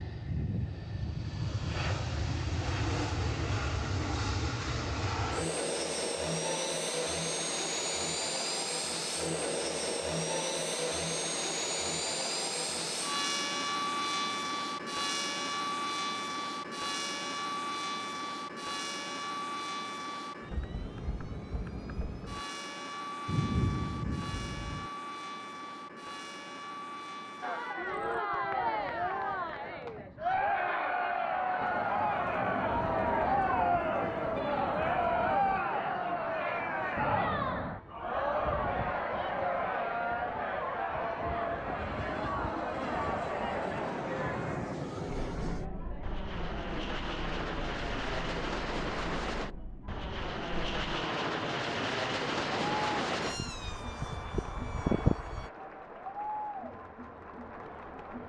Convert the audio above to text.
(no speech)